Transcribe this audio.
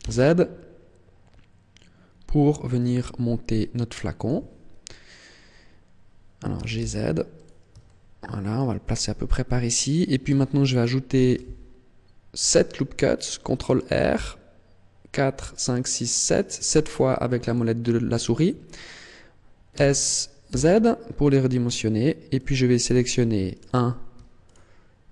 Z pour venir monter notre flacon. Alors GZ, voilà, on va le placer à peu près par ici. Et puis maintenant, je vais ajouter 7 loop cuts, CTRL R, 4, 5, 6, 7, 7 fois avec la molette de la souris. SZ pour les redimensionner. Et puis je vais sélectionner 1,